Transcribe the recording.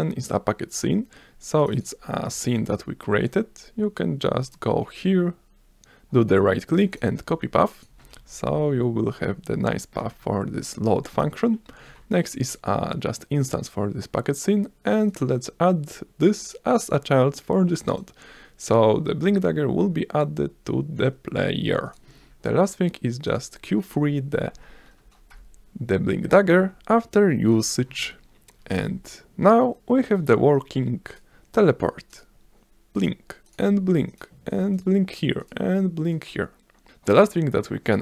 is a packet scene. So it's a scene that we created. You can just go here, do the right click and copy path. So you will have the nice path for this load function. Next is just instance for this packet scene, and let's add this as a child for this node. So the blink dagger will be added to the player. The last thing is just queue free the blink dagger after usage. And now we have the working teleport. Blink and blink and blink here and blink here. The last thing that we can